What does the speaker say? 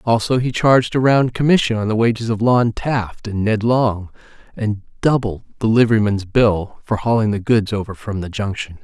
Also, he charged a round commission on the wages of Lon Taft and Ned Long, and doubled the liveryman's bill for hauling the goods over from the junction.